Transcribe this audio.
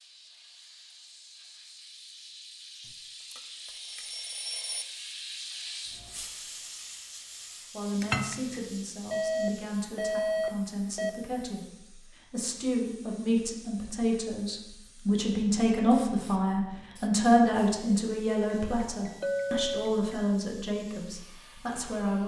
While the men seated themselves and began to attack the contents of the kettle. A stew of meat and potatoes, which had been taken off the fire and turned out into a yellow platter. Mashed all the fellows at Jacob's. That's where I